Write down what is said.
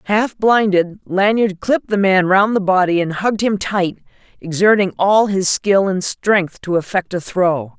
Half-blinded, Lanyard clipped the man round the body and hugged him tight, exerting all his skill and strength to effect a throw.